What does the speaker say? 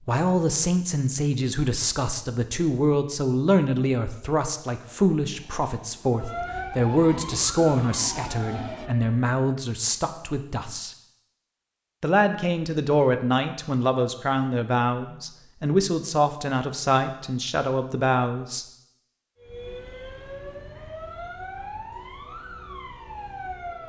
Why all the saints and sages who discussed Of the two worlds so learnedly are thrust Like foolish prophets forth, their words to scorn Are scattered, and their mouths are stopped with dust. The lad came to the door at night When lovers crowned their vows, And whistled soft and out of sight In shadow of the boughs.